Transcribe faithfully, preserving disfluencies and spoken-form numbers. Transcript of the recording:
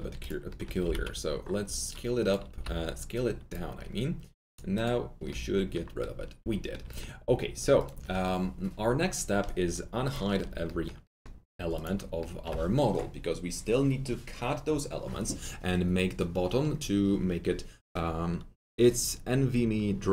peculiar. So let's scale it up, uh, scale it down, I mean. And now we should get rid of it. We did. Okay, so um, our next step is unhide every element of our model, because we still need to cut those elements and make the bottom to make it um, its NVMe